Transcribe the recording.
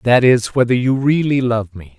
That is, whether you really love me.